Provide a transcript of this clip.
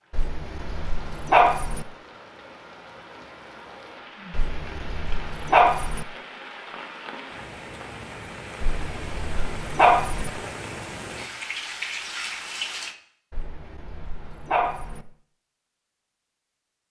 (no speech)